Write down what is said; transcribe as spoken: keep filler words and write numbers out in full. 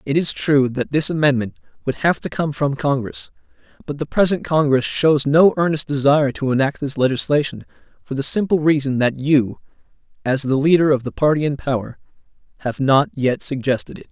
It is true that this amendment would have to come from Congress, but the present Congress shows no earnest desire to enact this legislation for the simple reason that you, as the leader of the party in power, have not yet suggested it.